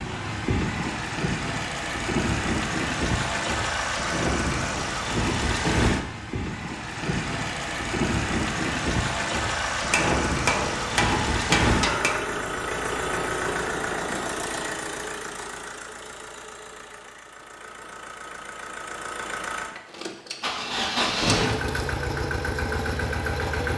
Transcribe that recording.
(no speech)